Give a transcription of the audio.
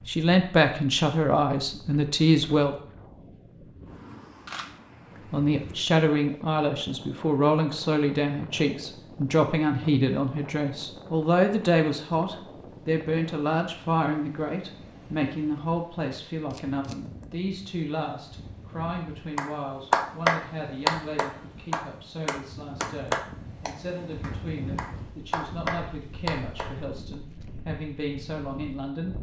She leant back and shut her eyes, and the tears welled on the shuddering eyelashes before rolling slowly down her cheeks and dropping unheeded on her dress. Although the day was hot, there burnt a large fire in the grate, making the whole place feel like an oven. These two last, crying between whiles, wondered how the young lady could keep up so this last day, and settled it between them that she was not likely to care much for Helston, having been so long in London,